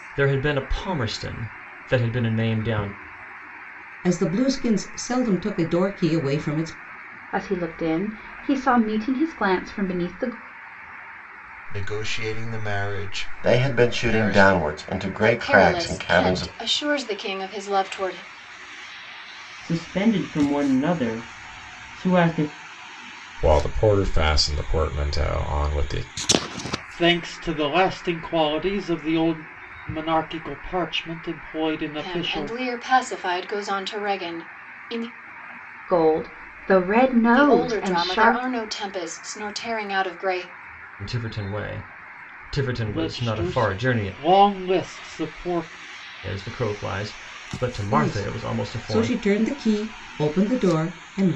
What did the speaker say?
There had been a Palmerston. That had been a name down. As the Blueskins seldom took a door key away from its... As he looked in, he saw meeting his glance from beneath the... Negotiating the marriage. They had been shooting downwards into great cracks and caverns. Assures the king of his love toward him. Suspended from one another, so as to... While the porter fastened the portmanteau on with the... Thanks to the lasting qualities of the old monarchical parchment employed in official... And Lear pacified goes on to Regan. In the... Gold, the red nose, the older and drama, sharp... There are no tempests, nor tearing out of grey. In Tiverton Way. Tiverton was not a far journey. Long lists of pork. As the crow flies. But to Martha it was almost a form. So she turned the key, opened the door, and